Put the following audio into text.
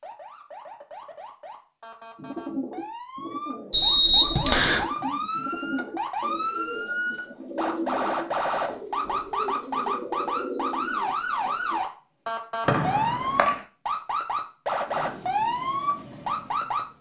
(no speech)